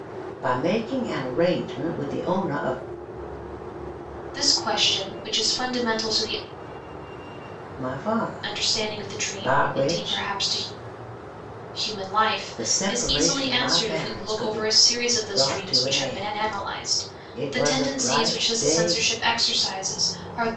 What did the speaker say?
by making an arrangement with the owner of this question, which is fundamental to the my father understanding of the dream, indeed perhaps to human life, is easily answered if we look over a series of those dreams which have been analyzed. The tendencies which the censorship exercises are